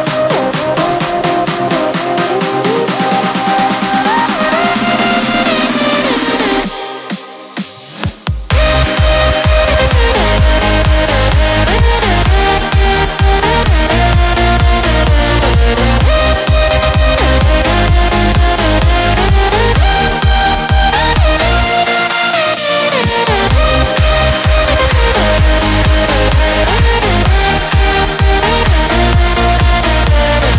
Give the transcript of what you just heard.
(no speech)